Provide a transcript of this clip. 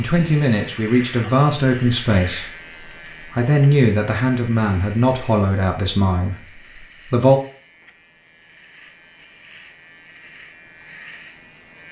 In 20 minutes we reached a vast open space. I then knew that the hand of man had not hollowed out this mine. The vault